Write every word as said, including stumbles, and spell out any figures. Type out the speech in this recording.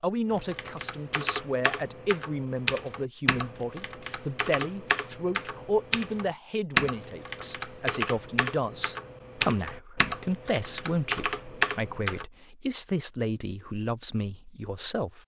Are we not accustomed to swear at every member of the human body, the belly, throat, or even the head when it aches, as it often does?" "Come now, confess, won't you?" I queried. "Is this lady who loves me yourself?"